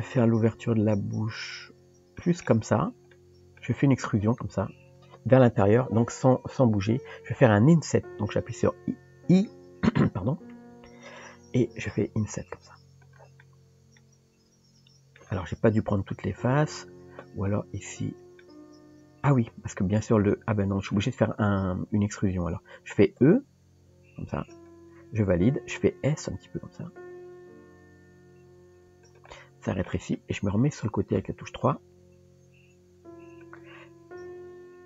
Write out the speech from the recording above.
Faire l'ouverture de la bouche plus comme ça. Je fais une extrusion comme ça vers l'intérieur, donc sans bouger. Je vais faire un inset, donc j'appuie sur I, pardon, et je fais inset comme ça. Alors j'ai pas dû prendre toutes les faces, ou alors ici, ah oui, parce que bien sûr ah ben non, je suis obligé de faire une extrusion. Alors je fais E comme ça, je valide, je fais S un petit peu comme ça. Ça rétrécit et je me remets sur le côté avec la touche 3.